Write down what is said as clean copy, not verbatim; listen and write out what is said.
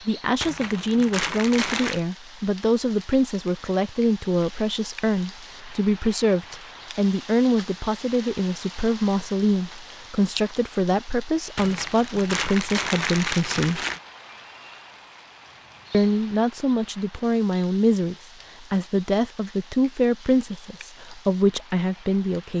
The ashes of the genie were thrown into the air, but those of the princess were collected into a precious urn to be preserved, and the urn was deposited in a superb mausoleum, constructed for that purpose on the spot where the princess had been consumed. Journey, not so much deploring my own miseries, as the death of the two fair princesses, of which I have been the occasion.